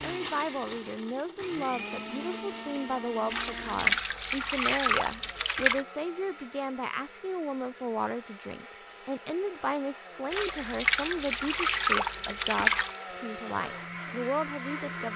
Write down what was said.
Every Bible reader knows and loves that beautiful scene by the well of Sychar in Samaria, where the Savior began by asking a woman for water to drink, and ended by explaining to her some of the deepest truths of God came to light. The world had rediscovered